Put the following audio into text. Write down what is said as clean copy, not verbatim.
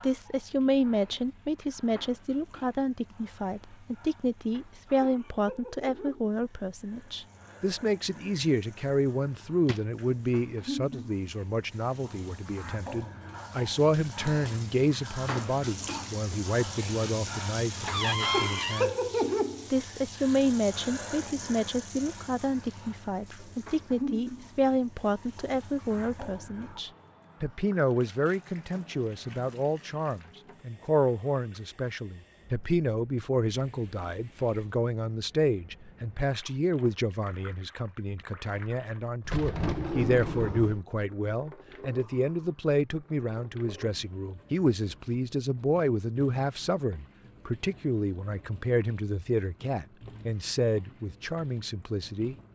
This, as you may imagine, made his Majesty look rather undignified, and dignity is very important to every royal personage. This makes it easier to carry one through than it would be if subtleties or much novelty were to be attempted. I saw him turn and gaze upon the body, while he wiped the blood off the knife and wrung it from his hands. This, as you may imagine, made his Majesty look rather undignified, and dignity is very important to every royal personage. Peppino was very contemptuous about all charms, and coral horns especially. Peppino, before his uncle died, thought of going on the stage, and passed a year with Giovanni and his company in Catania and on tour. He therefore knew him quite well, and at the end of the play took me round to his dressing room. He was as pleased as a boy with a new half-sovereign, particularly when I compared him to the theatre cat, and said, with charming simplicity,